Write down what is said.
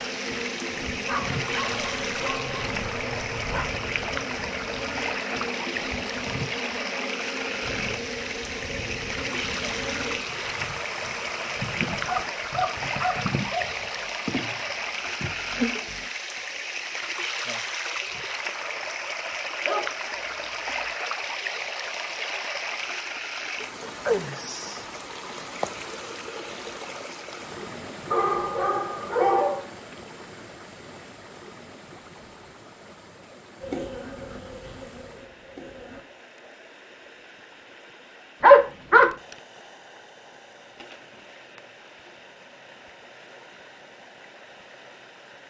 (no speech)